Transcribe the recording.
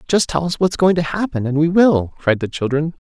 Just tell us what's going to happen, and we will," cried the children.